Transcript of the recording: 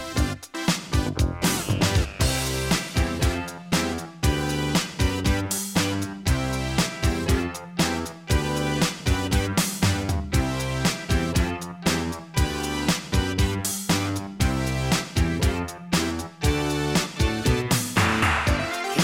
(no speech)